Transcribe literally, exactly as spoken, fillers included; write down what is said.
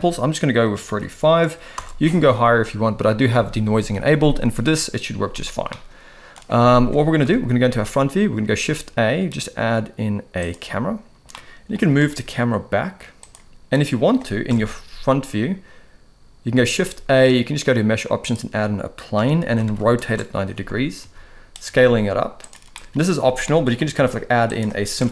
I'm just going to go with thirty-five. You can go higher if you want, but I do have denoising enabled, and for this, it should work just fine. Um, what we're going to do, we're going to go into our front view. We're going to go Shift A, just add in a camera. And you can move the camera back. And if you want to, in your front view, you can go Shift A, you can just go to Mesh Options and add in a plane and then rotate it ninety degrees, scaling it up. And this is optional, but you can just kind of like add in a simple